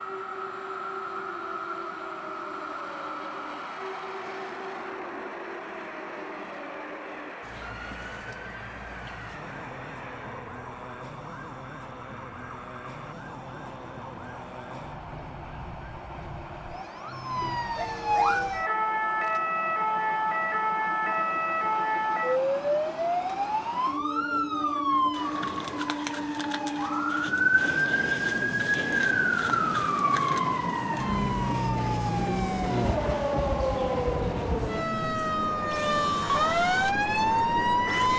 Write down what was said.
(no speech)